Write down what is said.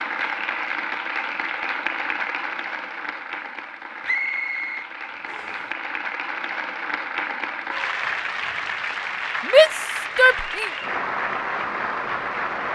Mr. P.